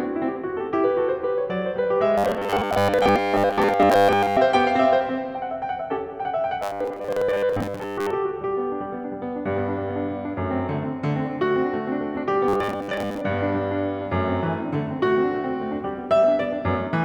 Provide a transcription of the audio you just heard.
(no speech)